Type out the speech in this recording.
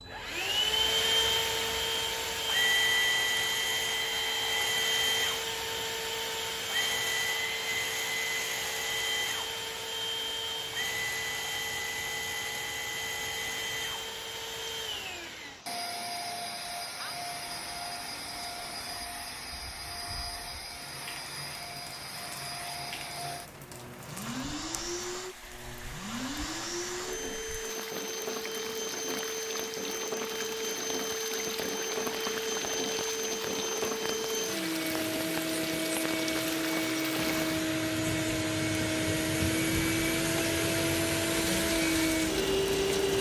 (no speech)